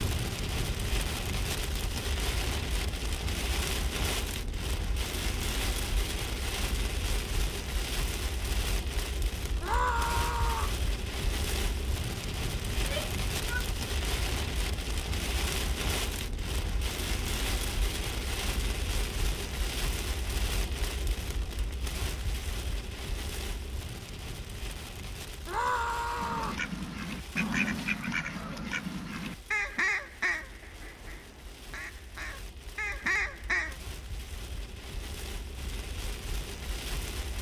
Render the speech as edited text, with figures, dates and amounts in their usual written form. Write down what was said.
(no speech)